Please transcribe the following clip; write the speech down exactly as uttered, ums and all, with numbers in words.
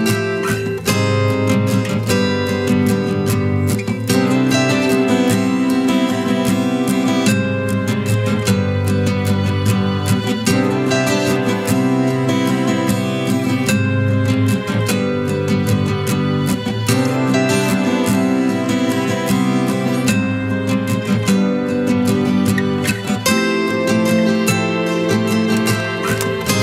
(no speech)